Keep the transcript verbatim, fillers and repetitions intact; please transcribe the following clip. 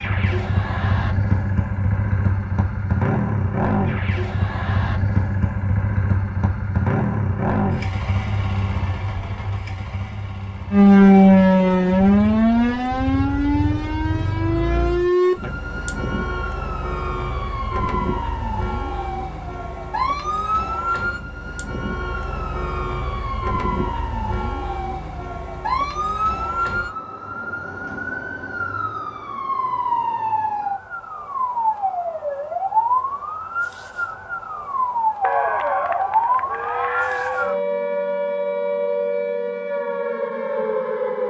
(no speech)